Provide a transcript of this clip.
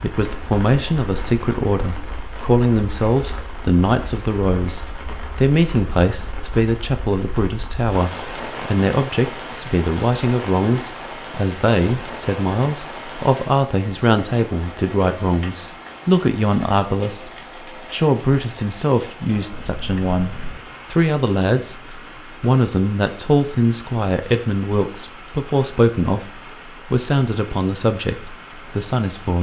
It was the formation of a secret order, calling themselves the Knights of the Rose, their meeting place to be the chapel of the Brutus Tower, and their object to be the righting of wrongs, as they, said Myles, of Arthur his Round Table did right wrongs. "Look at yon arbalist. Sure Brutus himself used such an one." 3 other lads, one of them that tall thin squire Edmund Wilkes before spoken of, were sounded upon the subject. "The sun is falling,"